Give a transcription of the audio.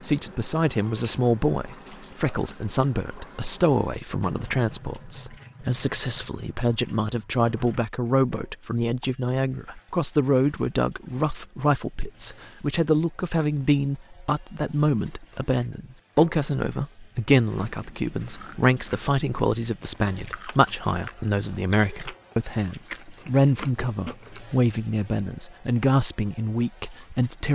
Seated beside him was a small boy, freckled and sunburned, a stowaway from one of the transports. As successfully, Paget might have tried to pull back a rowboat from the edge of Niagara. Across the road were dug rough rifle pits, which had the look of having been, but that moment, abandoned. Old Casanova, again like other Cubans, ranks the fighting qualities of the Spaniard much higher than those of the American. Both hands ran from cover, waving their banners and gasping in weak and terrible